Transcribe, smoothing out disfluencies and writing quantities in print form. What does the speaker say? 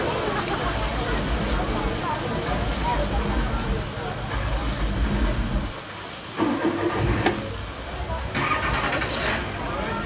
(no speech)